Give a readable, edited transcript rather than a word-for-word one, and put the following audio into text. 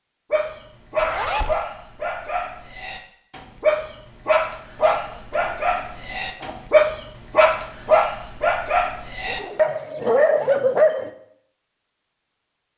(no speech)